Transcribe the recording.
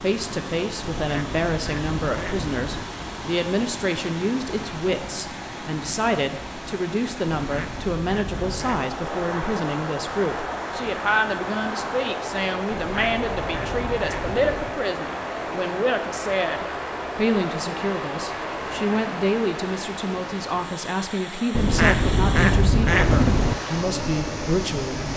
Face to face with an embarrassing number of prisoners, the administration used its wits and decided to reduce the number to a manageable size before imprisoning this group. She had hardly begun to speak, saying we demanded to be treated as political prisoners, when Whitaker said, failing to secure this, she went daily to Mr. Tumulty's office asking if he himself could not intercede for her. He must be virtually